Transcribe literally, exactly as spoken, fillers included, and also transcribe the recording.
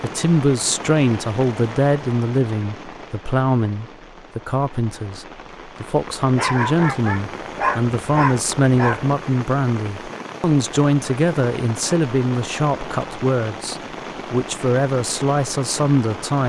The timbers strain to hold the dead and the living, the ploughmen, the carpenters, the fox-hunting gentlemen, and the farmers smelling of mutton brandy. Songs join together in syllabing the sharp-cut words, which forever slice asunder time.